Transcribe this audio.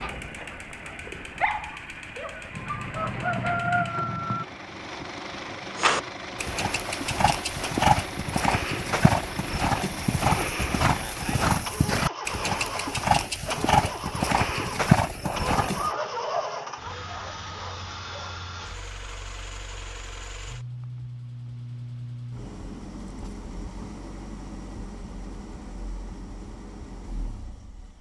(no speech)